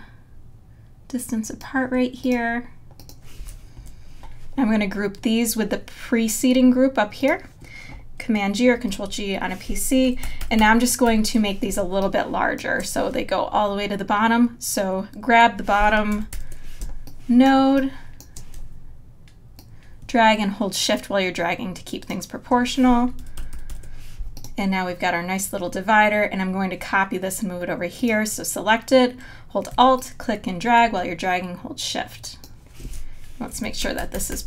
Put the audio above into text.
distance apart right here. I'm going to group these with the preceding group up here, Command-G or Control-G on a PC, and now I'm just going to make these a little bit larger so they go all the way to the bottom. So grab the bottom node, drag and hold Shift while you're dragging to keep things proportional. And now we've got our nice little divider, and I'm going to copy this and move it over here. So select it, hold Alt, click and drag while you're dragging, hold Shift. Let's make sure that this is